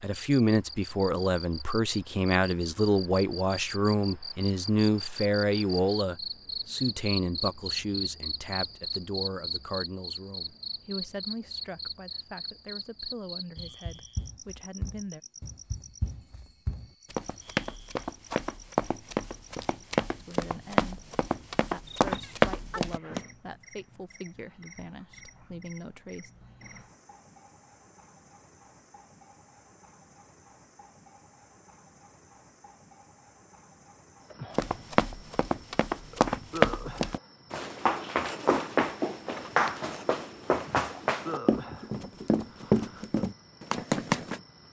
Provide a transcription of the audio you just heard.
At a few minutes before 11, Percy came out of his little whitewashed room in his new ferraiuola, soutane and buckle shoes, and tapped at the door of the cardinal's room. He was suddenly struck by the fact that there was a pillow under his head, which hadn't been there. Was at an end. That first frightful lover, that fateful figure had vanished, leaving no trace.